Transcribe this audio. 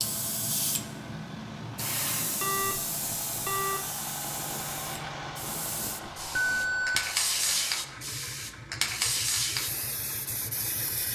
(no speech)